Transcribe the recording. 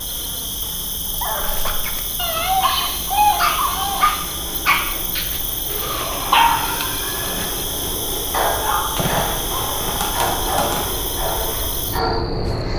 (no speech)